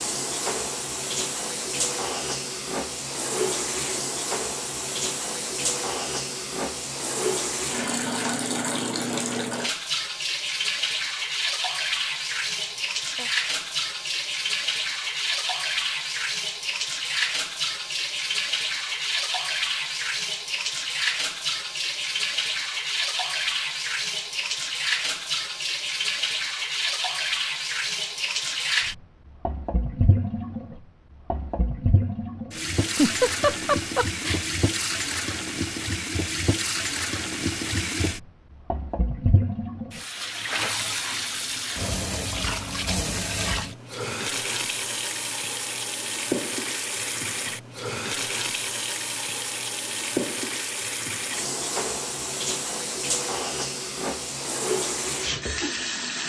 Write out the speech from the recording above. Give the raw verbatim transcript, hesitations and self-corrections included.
(no speech)